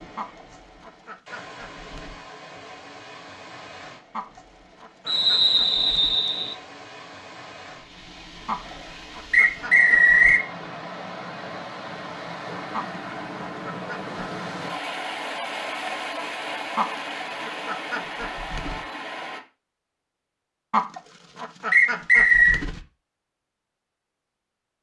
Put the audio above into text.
(no speech)